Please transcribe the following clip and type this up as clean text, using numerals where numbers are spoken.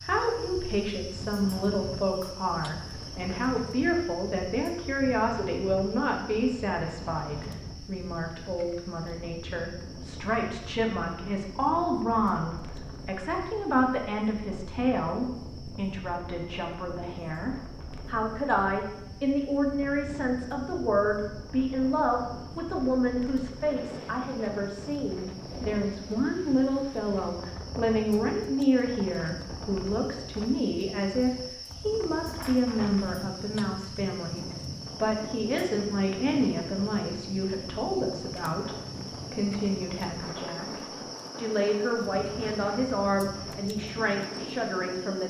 How impatient some little folks are, and how fearful that their curiosity will not be satisfied, remarked Old Mother Nature. Striped Chipmunk is all wrong, excepting about the end of his tail, interrupted Jumper the Hare. How could I, in the ordinary sense of the word, be in love with a woman whose face I had never seen? There is one little fellow living right near here who looks to me as if he must be a member of the mouse family, but he isn't like any of the mice you have told us about, continued Happy Jack. She laid her white hand on his arm, and he shrank shuddering from the